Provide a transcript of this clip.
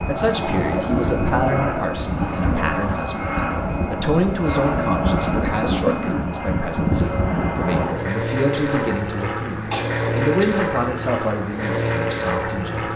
At such period he was a pattern parson and a pattern husband, atoning to his own conscience for past shortcomings by presency. The vapor of the fields were beginning to look green, and the wind had got itself out of the east and was soft and gentle.